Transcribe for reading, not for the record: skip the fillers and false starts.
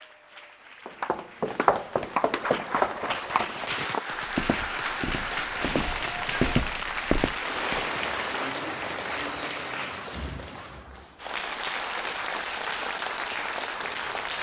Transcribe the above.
(no speech)